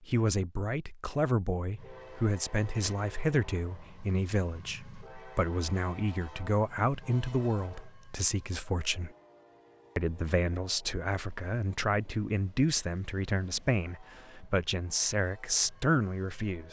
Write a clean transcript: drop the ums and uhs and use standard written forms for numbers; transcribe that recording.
He was a bright, clever boy who had spent his life hitherto in a village, but was now eager to go out into the world to seek his fortune. He invited the Vandals to Africa and tried to induce them to return to Spain, but Genseric sternly refused.